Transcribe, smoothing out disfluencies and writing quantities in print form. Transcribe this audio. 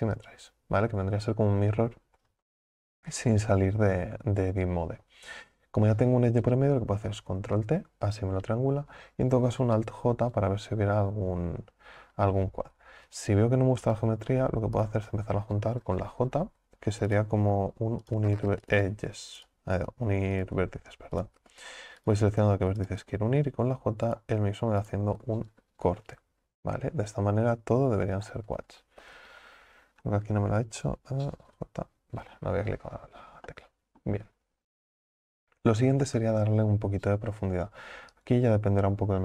¿Qué me traes? ¿Vale? Que vendría a ser como un mirror sin salir de edit mode. Como ya tengo un edge por el medio, lo que puedo hacer es control T, así me lo triangula, y en todo caso un alt J para ver si hubiera algún quad. Si veo que no me gusta la geometría, lo que puedo hacer es empezar a juntar con la J, que sería como un unir edges, unir vértices, perdón. Voy seleccionando qué vértices quiero unir y con la J el mismo me va haciendo un corte, ¿vale? De esta manera todo deberían ser quads. Creo que aquí no me lo ha hecho. J. Vale, no había clicado la tecla. Bien. Lo siguiente sería darle un poquito de profundidad. Aquí ya dependerá un poco de